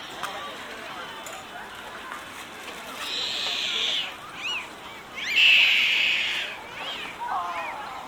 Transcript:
(no speech)